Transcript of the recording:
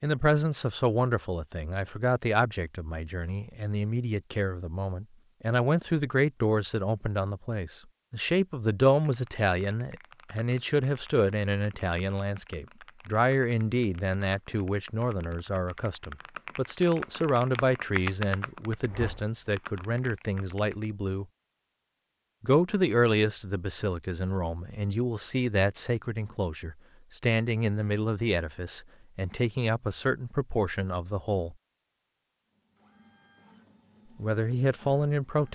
In the presence of so wonderful a thing, I forgot the object of my journey and the immediate care of the moment, and I went through the great doors that opened on the place. The shape of the dome was Italian, and it should have stood in an Italian landscape, drier indeed than that to which northerners are accustomed, but still surrounded by trees and with a distance that could render things lightly blue. Go to the earliest of the basilicas in Rome, and you will see that sacred enclosure, standing in the middle of the edifice, and taking up a certain proportion of the whole. Whether he had fallen in protest